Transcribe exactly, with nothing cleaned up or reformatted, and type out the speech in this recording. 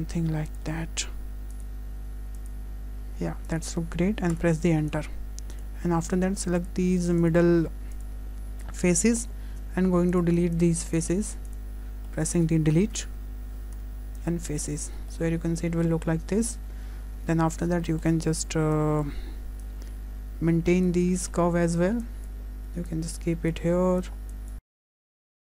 something like that. Yeah, that's so great, and press the enter. And after that select these middle faces and going to delete these faces, pressing the delete and faces. So here you can see it will look like this. Then after that you can just uh, maintain these curve as well. You can just keep it here